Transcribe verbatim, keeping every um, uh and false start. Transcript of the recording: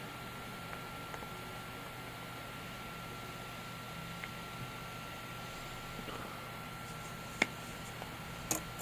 (no speech)